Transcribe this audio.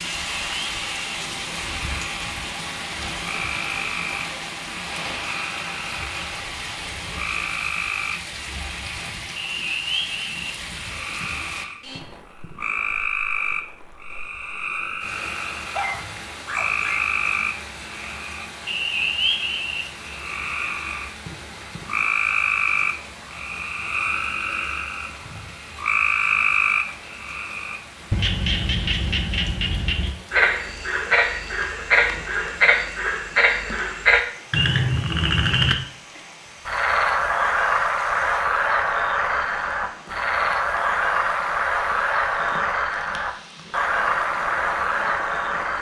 (no speech)